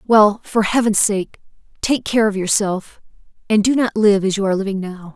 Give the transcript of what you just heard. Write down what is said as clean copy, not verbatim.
Well, for heaven's sake, take care of yourself, and do not live as you are living now.